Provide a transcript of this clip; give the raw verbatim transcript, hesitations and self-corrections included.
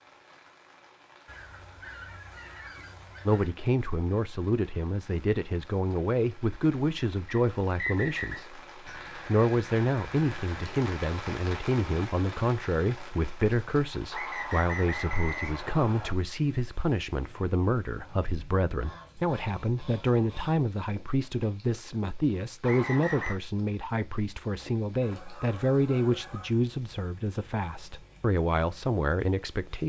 Nobody came to him nor saluted him as they did at his going away with good wishes of joyful acclamations, nor was there now anything to hinder them from entertaining him, on the contrary, with bitter curses, while they supposed he was come to receive his punishment for the murder of his brethren. Now it happened that during the time of the high priesthood of this Matthias there was another person made high priest for a single day, that very day which the Jews observed as a fast. For a while somewhere, in expectation